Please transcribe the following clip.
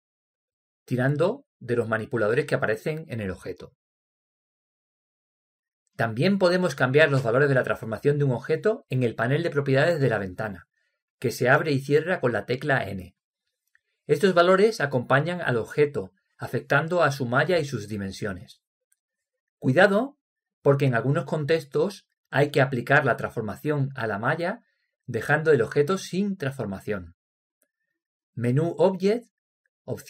tirando de los manipuladores que aparecen en el objeto. También podemos cambiar los valores de la transformación de un objeto en el panel de propiedades de la ventana, que se abre y cierra con la tecla N. Estos valores acompañan al objeto, afectando a su malla y sus dimensiones. Cuidado, porque en algunos contextos hay que aplicar la transformación a la malla, dejando el objeto sin transformación. Menú Object, opción